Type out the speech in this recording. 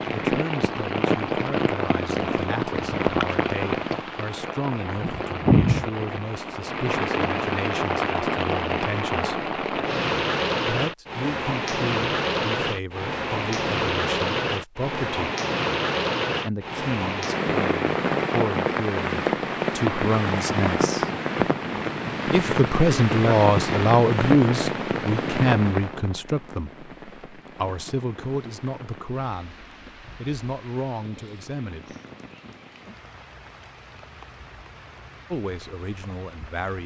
The terms which you characterize the fanatics of our day are strong enough to reassure the most suspicious imaginations as to your intentions. Yet you conclude in favor of the abolition of property. And the king was filled with hoary fury to groans thence. If the present laws allow abuse, we can reconstruct them. Our civil code is not the Koran. It is not wrong to examine it. Always original and varied.